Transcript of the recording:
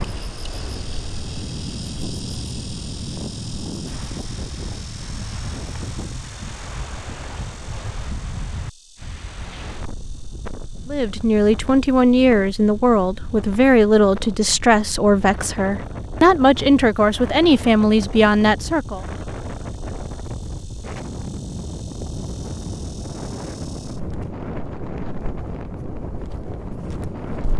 Lived nearly 21 years in the world with very little to distress or vex her. Not much intercourse with any families beyond that circle.